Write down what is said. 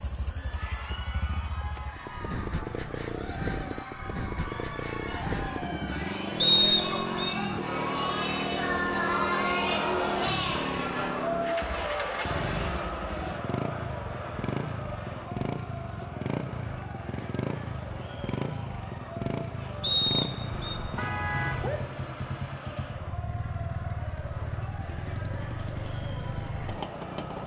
(no speech)